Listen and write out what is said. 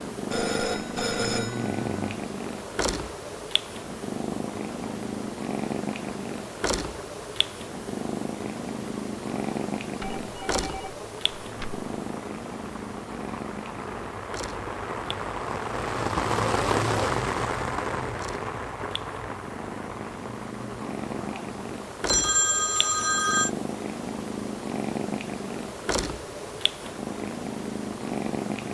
(no speech)